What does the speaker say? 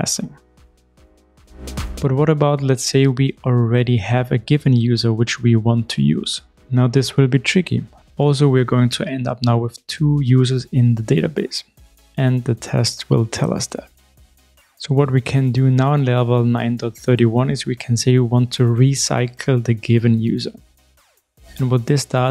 passing. But what about, let's say we already have a given user which we want to use. Now this will be tricky. Also, we're going to end up now with 2 users in the database, and the test will tell us that. So what we can do now in Laravel 9.31 is we can say we want to recycle the given user. And what this does